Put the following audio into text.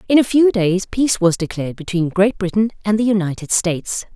In a few days, peace was declared between Great Britain and the United States.